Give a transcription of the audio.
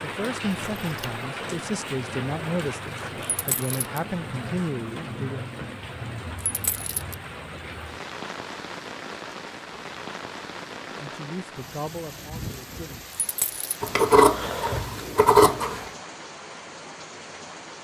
The first and second times, her sisters did not notice this, but when it happened continually, they did. Introduced the gobble of all the activities.